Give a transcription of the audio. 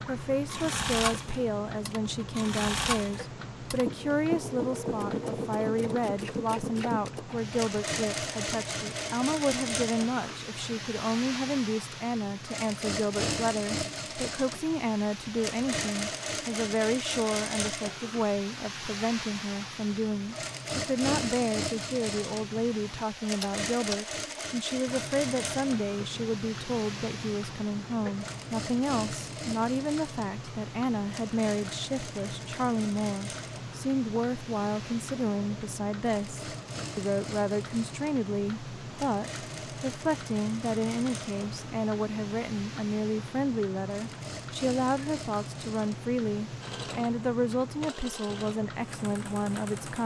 Her face was still as pale as when she came downstairs, but a curious little spot of fiery red blossomed out where Gilbert's lips had touched it. Alma would have given much if she could only have induced Anna to answer Gilbert's letter, but coaxing Anna to do anything was a very sure and effective way of preventing her from doing it. She could not bear to hear the old lady talking about Gilbert, and she was afraid that someday she would be told that he was coming home. Nothing else, not even the fact that Anna had married shiftless Charlie Moore, seemed worthwhile considering beside this. She wrote rather constrainedly, but, reflecting that in any case Anna would have written a merely friendly letter, she allowed her thoughts to run freely, and the resulting epistle was an excellent one of its kind.